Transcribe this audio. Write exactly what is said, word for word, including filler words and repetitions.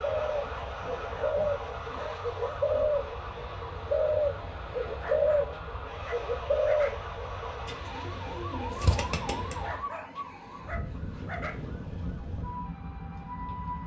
(no speech)